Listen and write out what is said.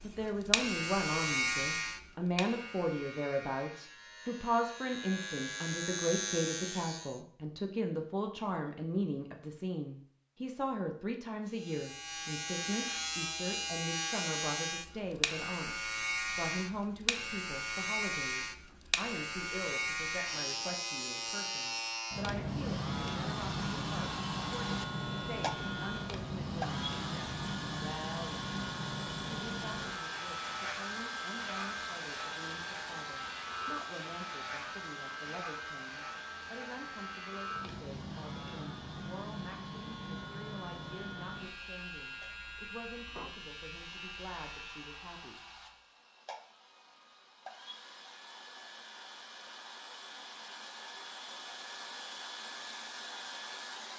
But there was only one on, you see, a man of 40 or thereabouts, who paused for an instant under the great gate of the castle, and took in the full charm and meaning of the scene. He saw her 3 times a year, when Christmas, Easter, and Midsummer brought her to stay with an aunt, brought him home to his people for holidays. I am too ill to present my request to you in person, but I appeal to your generosity of heart to save this unfortunate woman from death. Well, he recounted his wish to own unvarnished title of the infant father, not romantic and pretty like the lover's poems, but as uncomfortable as he did all the same. Moral maxims, material ideas notwithstanding, it was impossible for him to be glad that she was happy.